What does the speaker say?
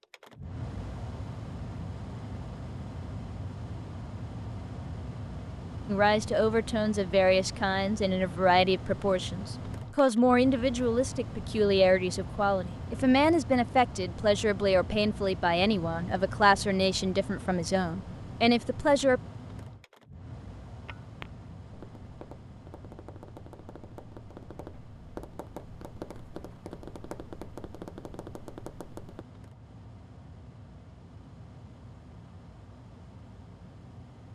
Rise to overtones of various kinds and in a variety of proportions, cause more individualistic peculiarities of quality. If a man has been affected, pleasurably or painfully, by anyone of a class or nation different from his own, and if the pleasure